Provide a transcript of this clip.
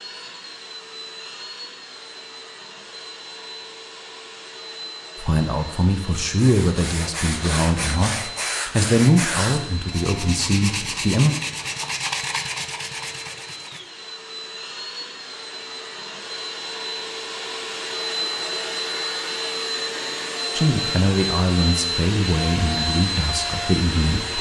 Find out for me for sure whether he has been drowned or not. As they moved out into the open sea, the Canary Islands fade away in the blue dusk of the evening.